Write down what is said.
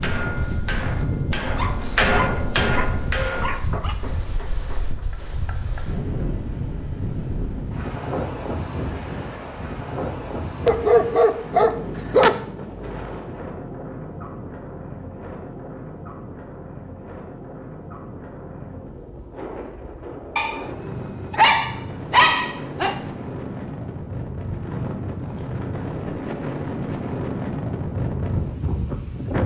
(no speech)